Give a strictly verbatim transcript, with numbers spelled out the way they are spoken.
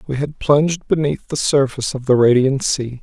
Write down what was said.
We had plunged beneath the surface of the radiant sea.